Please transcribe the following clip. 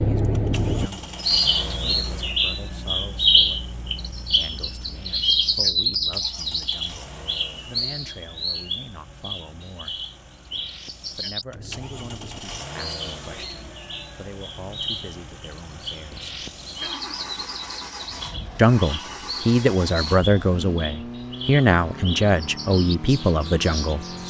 He's been to the jungles, feedeth his fertile sorrows store. Man goes to man, for we love him in the jungle, the man trail where we may not follow more. But never a single one of his people asked him a question, for they were all too busy with their own affairs. Jungle, he that was our brother goes away. Hear now and judge, O ye people of the jungle.